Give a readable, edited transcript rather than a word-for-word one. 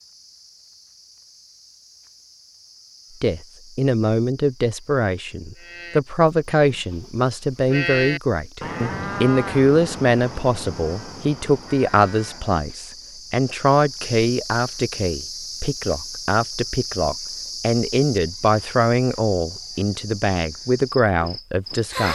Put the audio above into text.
Death in a moment of desperation. The provocation must have been very great. In the coolest manner possible, he took the other's place, and tried key after key, picklock after picklock, and ended by throwing all into the bag with a growl of disgust.